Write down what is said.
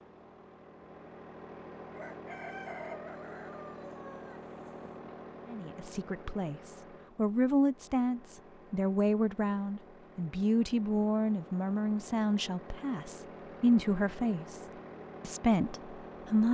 Many a secret place where rivulets dance their wayward round, and beauty born of murmuring sound shall pass into her face, spent